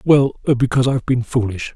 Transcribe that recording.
Well, because I've been foolish.